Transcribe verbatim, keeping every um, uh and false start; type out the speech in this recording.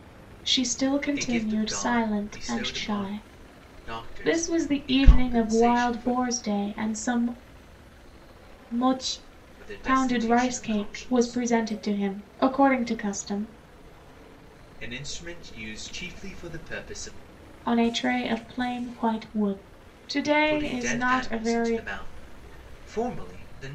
She still continued silent and shy. This was the evening of Wild Boar's Day, and some mochi, pounded rice cake, was presented to him, according to custom, an instrument used chiefly for the purpose of on a tray of plain white wood. Today is not a very... Formerly,